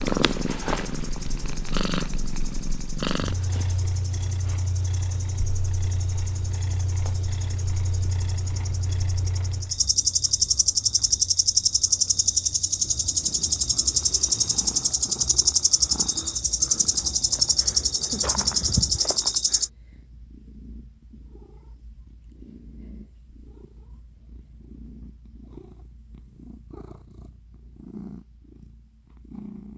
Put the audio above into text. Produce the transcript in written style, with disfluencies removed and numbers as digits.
(no speech)